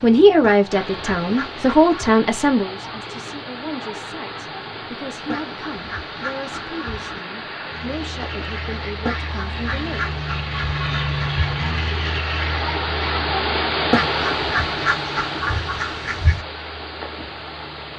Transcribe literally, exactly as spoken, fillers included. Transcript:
When he arrived at the town, the whole town assembled as to see a wondrous sight, because he had come, whereas previously no shepherd had been able to come from the lake.